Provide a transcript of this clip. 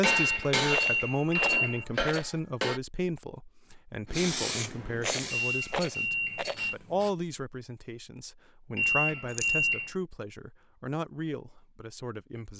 Best is pleasure at the moment and in comparison of what is painful, and painful in comparison of what is pleasant. But all these representations, when tried by the test of true pleasure, are not real, but a sort of imposition.